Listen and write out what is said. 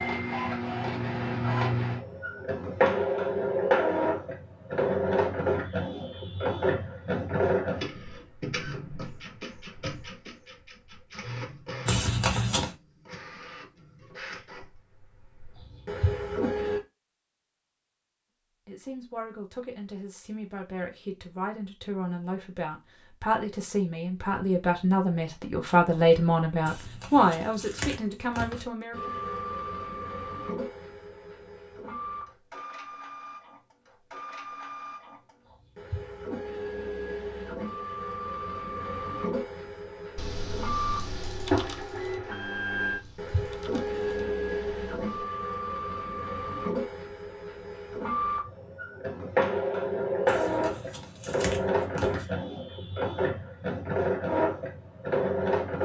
It seems Warrigal took it into his semi-barbaric head to ride into Turon and loaf about, partly to see me, and partly about another matter that your father laid him on about. Why, I was expecting to come over to America.